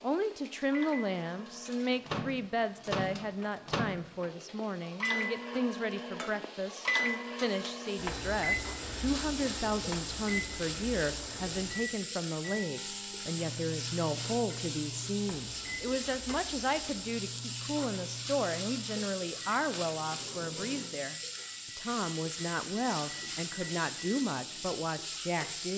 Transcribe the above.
only to trim the lamps and make 3 beds that I had not time for this morning, and get things ready for breakfast, and finish Sadie's dress. 200,000 tons per year have been taken from the lake, and yet there is no hole to be seen. It was as much as I could do to keep cool in the store, and we generally are well off for a breeze there. Tom was not well and could not do much but watch Jack do.